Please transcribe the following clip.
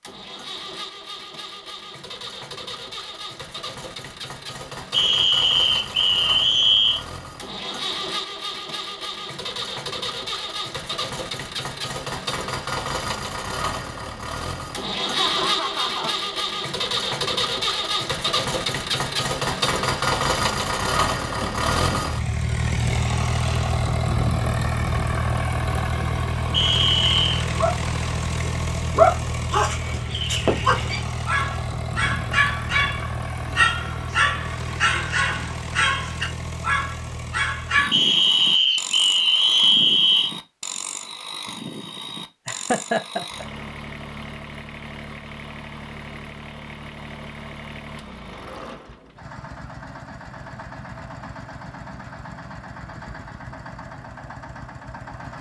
(no speech)